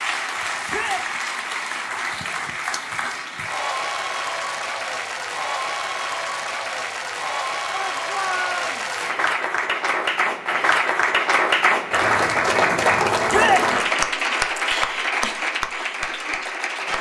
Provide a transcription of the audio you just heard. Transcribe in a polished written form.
(no speech)